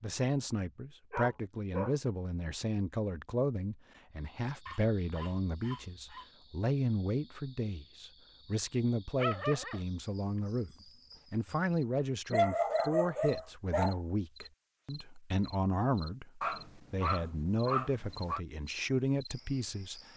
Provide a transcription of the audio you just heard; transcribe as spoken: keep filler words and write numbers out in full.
The sand snipers, practically invisible in their sand-colored clothing and half buried along the beaches, lay in wait for days, risking the play of disc beams along the route, and finally registering four hits within a week. And unarmored, they had no difficulty in shooting it to pieces